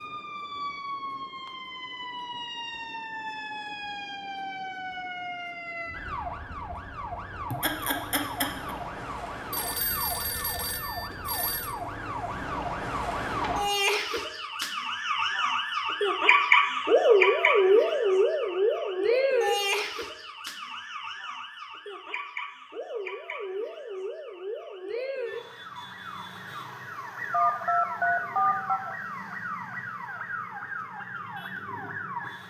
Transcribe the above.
(no speech)